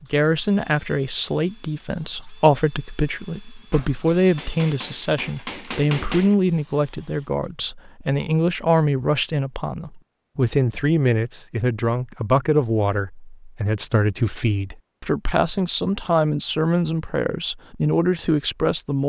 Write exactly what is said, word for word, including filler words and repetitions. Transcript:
Garrison, after a slight defense, offered to capitulate, but before they obtained a cessation, they imprudently neglected their guards, and the English army rushed in upon them. Within three minutes it had drunk a bucket of water and had started to feed. After passing some time in sermons and prayers, in order to express the